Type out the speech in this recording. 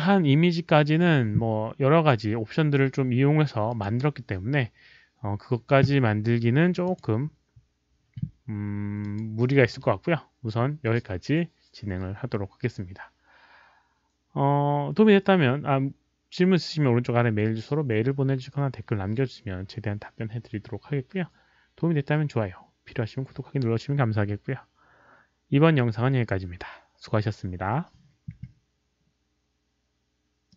한 이미지까지는 뭐 여러 가지 옵션들을 좀 이용해서 만들었기 때문에 그것까지 만들기는 조금 무리가 있을 것 같고요. 우선 여기까지 진행을 하도록 하겠습니다. 도움이 됐다면 질문 있으시면 오른쪽 아래 메일 주소로 메일을 보내주시거나 댓글 남겨주시면 최대한 답변해 드리도록 하겠고요. 도움이 됐다면 좋아요, 필요하시면 구독하기 눌러주시면 감사하겠고요. 이번 영상은 여기까지입니다. 수고하셨습니다.